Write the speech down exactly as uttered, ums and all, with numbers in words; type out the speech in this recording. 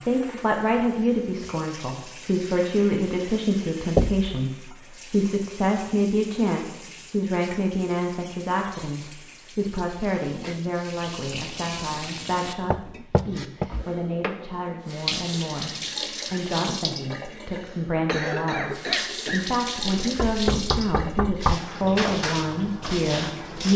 Think, what right have you to be scornful, whose virtue is a deficiency of temptation, whose success may be a chance, whose rank may be an ancestor's accident, whose prosperity is very likely a satire, Bagshot, Eve, for the native chattered more and more, and Josh said he took some brandy and water. In fact, when he drove into town, he was as full of wine, beer,